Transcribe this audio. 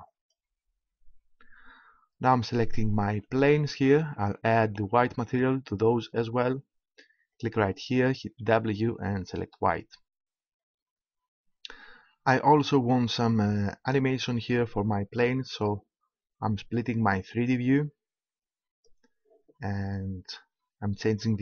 Now I'm selecting my planes here. I'll add the white material to those as well. Click right here, hit W and select white. I also want some animation here for my plane, so I'm splitting my 3D view and I'm changing